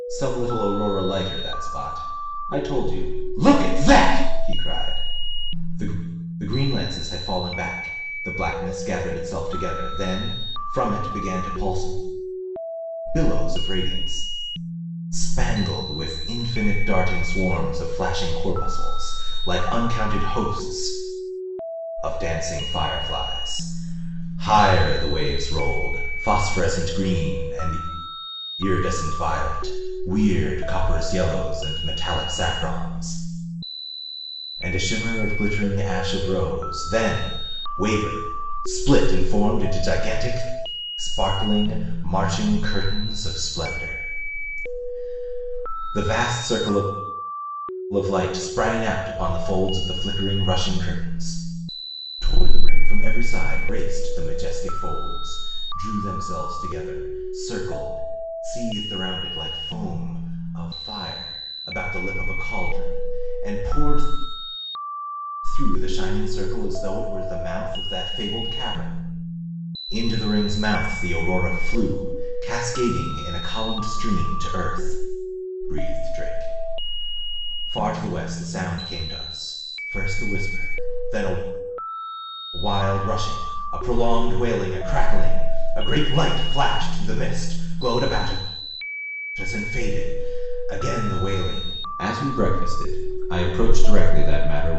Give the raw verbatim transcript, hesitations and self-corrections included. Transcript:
Some little Aurora lighter, that spot. I told you. Look at that! He cried. The, the green lenses had fallen back. The blackness gathered itself together. Then, from it began to pulse billows of radiance, spangled with infinite darting swarms of flashing corpuscles, like uncounted hosts of dancing fireflies. Higher the waves rolled, phosphorescent green and iridescent violet, weird copperous yellows and metallic saffrons, and a shimmer of glittering ash of rose, then wavered, split and formed into gigantic, sparkling, marching curtains of splendor. The vast circle of, of light sprang out upon the folds of the flickering, rushing curtains. Toward the ring from every side raced the majestic folds, drew themselves together, circled, seethed around it like foam of fire about the lip of a cauldron, and poured through the shining circle as though it were the mouth of that fabled cavern. Into the ring's mouth the Aurora flew, cascading in a columned stream to earth, breathed Drake. Far to the west the sound came to us, first the whisper, then a wild rushing, a prolonged wailing, a crackling. A great light flashed through the mist, glowed about us and faded. Again the wailing. As we breakfasted, I approached directly that matter